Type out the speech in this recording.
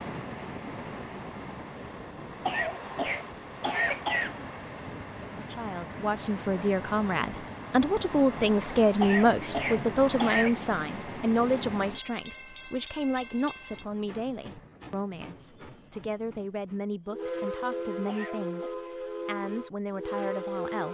Child watching for a dear comrade, and what of all things scared me most was the thought of my own size and knowledge of my strength, which came like knots upon me daily. Romance. Together they read many books and talked of many things, and when they were tired of all else,